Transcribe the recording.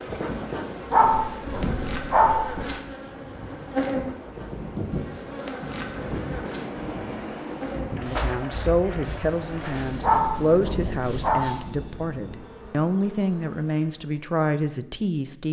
And the town sold his kettles and pans, closed his house, and departed. The only thing that remains to be tried is a tea